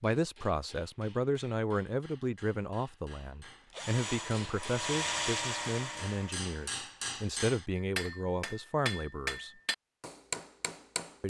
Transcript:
By this process, my brothers and I were inevitably driven off the land and have become professors, businessmen, and engineers, instead of being able to grow up as farm laborers.